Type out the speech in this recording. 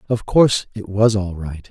Of course, it was all right.